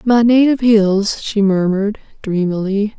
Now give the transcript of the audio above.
"My native hills," she murmured dreamily.